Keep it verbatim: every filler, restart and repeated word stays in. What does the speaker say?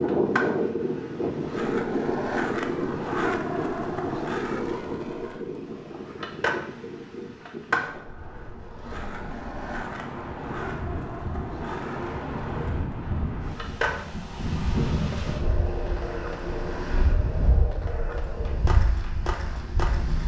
(no speech)